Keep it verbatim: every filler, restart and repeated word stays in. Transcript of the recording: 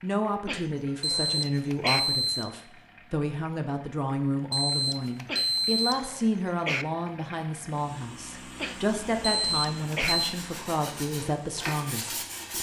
No opportunity for such an interview offered itself, though he hung about the drawing room all the morning. He had last seen her on the lawn behind the small house, just at that time when her passion for Crosby was at the strongest.